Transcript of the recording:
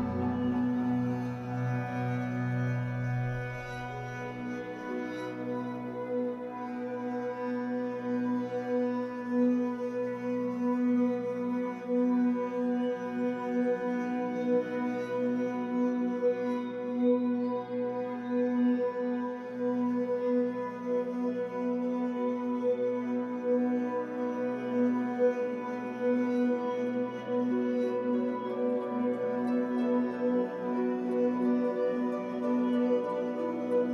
(no speech)